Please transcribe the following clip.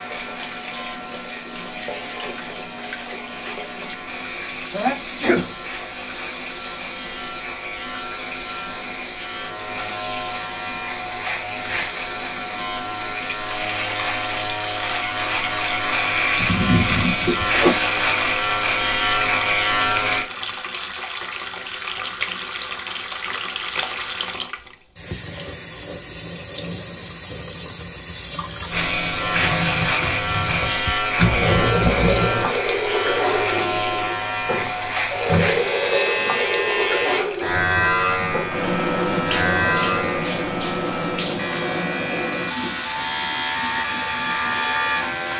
(no speech)